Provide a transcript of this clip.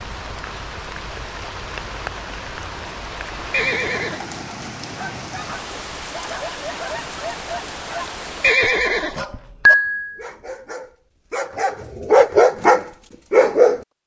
(no speech)